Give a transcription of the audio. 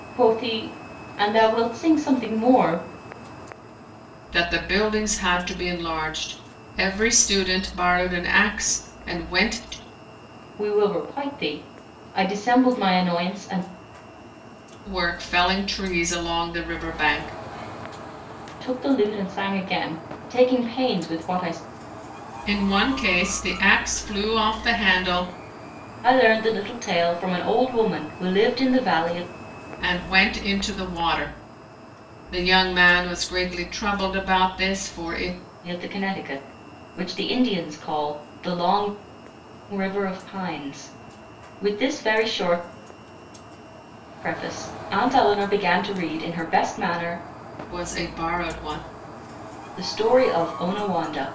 Quoth he, and thou wilt sing something more. That the buildings had to be enlarged. Every student borrowed an axe and went. We will requite thee. I dissembled my annoyance and work felling trees along the river bank. Took the lute and sang again, taking pains with what I. In one case, the axe flew off the handle. I learned the little tale from an old woman who lived in the valley and went into the water. The young man was greatly troubled about this, for it of the Connecticut, which the Indians call the Long River of Pines. With this very short preface, Aunt Eleanor began to read in her best manner. Was a borrowed one. The story of Onawandah.